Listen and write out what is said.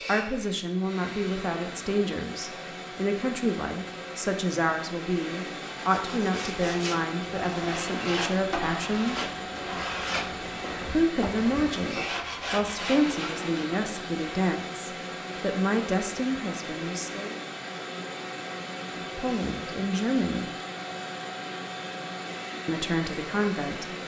Our position will not be without its dangers. In a country life, such as ours will be, ought we not to bear in mind the evanescent nature of passion? Who could have imagined, whilst fancy was leading us a giddy dance, that my destined husband was still Poland and Germany? Return to the convent.